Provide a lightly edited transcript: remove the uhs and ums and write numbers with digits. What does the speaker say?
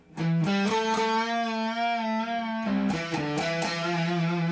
(no speech)